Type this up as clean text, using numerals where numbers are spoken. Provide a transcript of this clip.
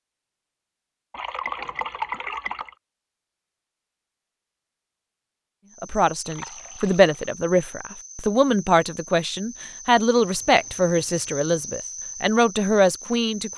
A Protestant, for the benefit of the riffraff. The woman part of the question had little respect for her sister Elizabeth, and wrote to her as queen to